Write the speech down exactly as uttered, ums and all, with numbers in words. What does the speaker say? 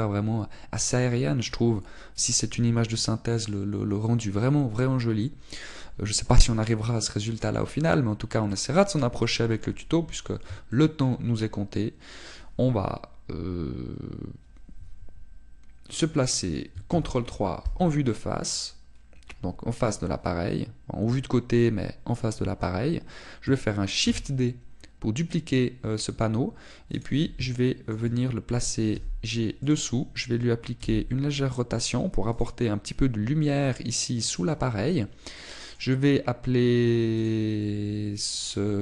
vraiment assez aérienne, je trouve. Si c'est une image de synthèse, le, le, le rendu vraiment vraiment joli. Je ne sais pas si on arrivera à ce résultat là au final, mais en tout cas on essaiera de s'en approcher avec le tuto puisque le temps nous est compté. On va euh, se placer contrôle trois en vue de face, donc en face de l'appareil, en vue de côté mais en face de l'appareil. Je vais faire un shift D pour dupliquer euh, ce panneau, et puis je vais venir le placer G dessous. Je vais lui appliquer une légère rotation pour apporter un petit peu de lumière ici sous l'appareil. Je vais appeler ce